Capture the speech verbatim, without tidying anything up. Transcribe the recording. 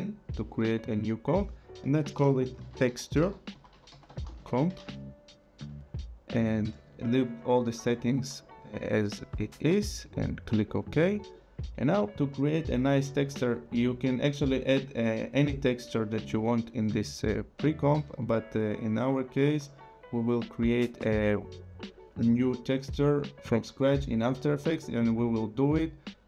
to create a new comp, and let's call it texture comp, and leave all the settings as it is and click OK. And now to create a nice texture, you can actually add uh, any texture that you want in this uh, pre-comp, but uh, in our case we will create a new texture from scratch in After Effects, and we will do it